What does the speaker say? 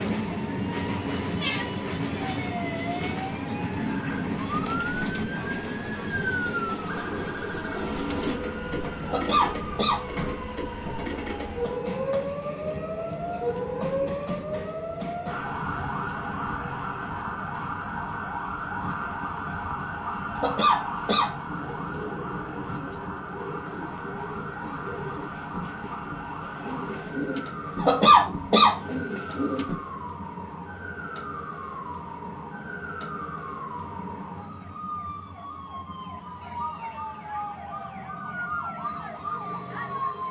(no speech)